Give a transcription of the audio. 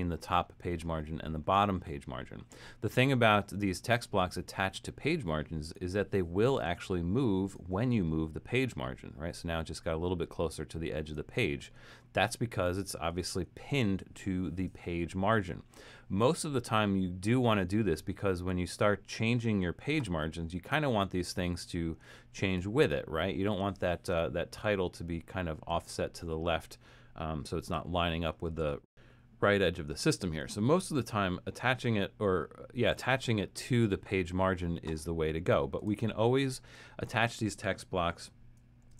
in the top page margin and the bottom page margin. The thing about these text blocks attached to page margins is that they will actually move when you move the page margin, right? So now it just got a little bit closer to the edge of the page. That's because it's obviously pinned to the page margin. Most of the time you do want to do this because when you start changing your page margins, you kind of want these things to change with it, right? You don't want that, that title to be kind of offset to the left, so it's not lining up with the right edge of the system here. So most of the time attaching it to the page margin is the way to go. But we can always attach these text blocks